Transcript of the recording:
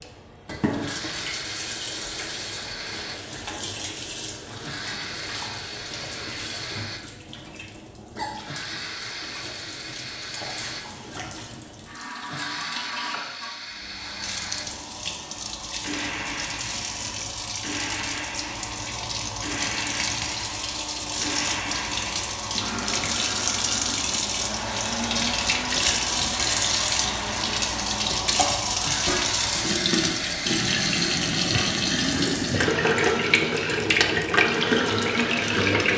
Tomato